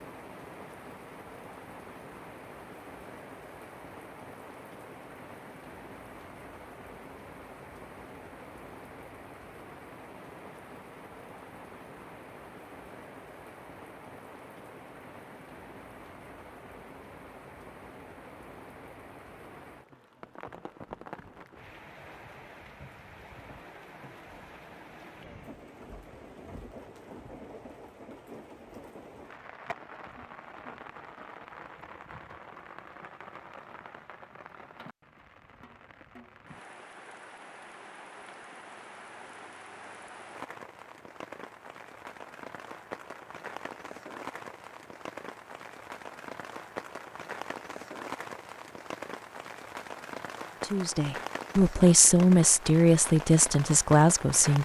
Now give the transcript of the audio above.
Tuesday, to a place so mysteriously distant as Glasgow seemed